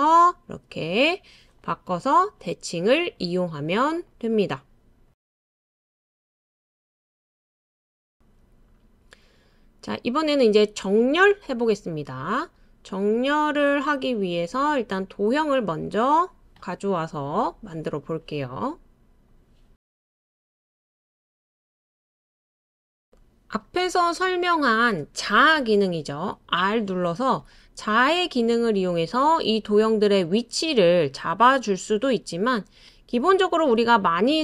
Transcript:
이렇게 바꿔서 대칭을 이용하면 됩니다. 자, 이번에는 이제 정렬 해보겠습니다. 정렬을 하기 위해서 일단 도형을 먼저 가져와서 만들어 볼게요. 앞에서 설명한 자아 기능이죠. R 눌러서 자의 기능을 이용해서 이 도형들의 위치를 잡아줄 수도 있지만 기본적으로 우리가 많이